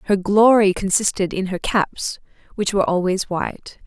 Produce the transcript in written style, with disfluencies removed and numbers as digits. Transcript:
Her glory consisted in her caps, which were always white,